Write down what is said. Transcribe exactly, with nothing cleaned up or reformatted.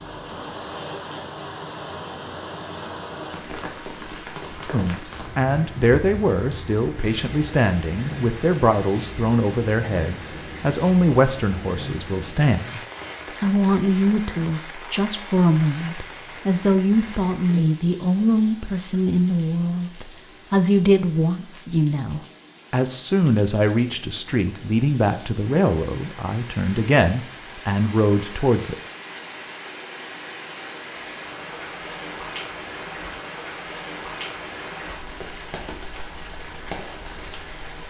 And there they were, still patiently standing, with their bridles thrown over their heads, as only Western horses will stand. I want you to, just for a moment, as though you thought me the only person in the world, as you did once, you know. As soon as I reached a street leading back to the railroad, I turned again and rode towards it.